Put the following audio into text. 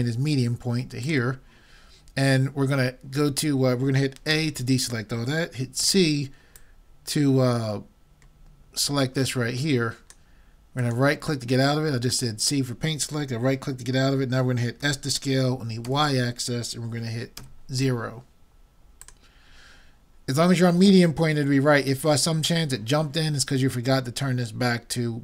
this median point to here. And we're going to go to, we're going to hit A to deselect all that, hit C to select this right here. We're going to right click to get out of it. I just did C for paint select. I right click to get out of it. Now we're going to hit S to scale on the Y axis, and we're going to hit 0. As long as you're on median point, it'll be right. If by some chance it jumped in, it's because you forgot to turn this back to